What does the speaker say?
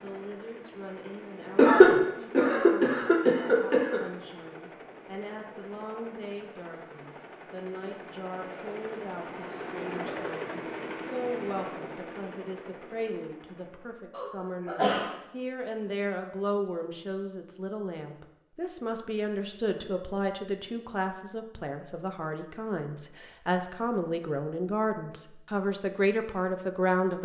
The lizards run in and out like creeping torrents in the hot sunshine, and as the long day darkens, the night jar trolls out his strange song, so welcome because it is the prelude to the perfect summer night. Here and there a glow worm shows its little lamp. This must be understood to apply to the two classes of plants of the hardy kinds, as commonly grown in gardens. Covers the greater part of the ground of